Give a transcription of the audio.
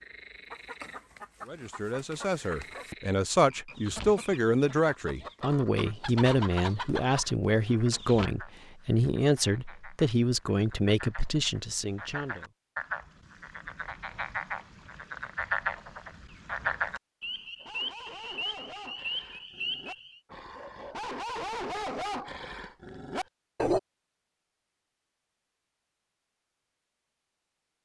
Registered as assessor, and as such, you still figure in the directory. On the way, he met a man who asked him where he was going, and he answered that he was going to make a petition to sing Chando.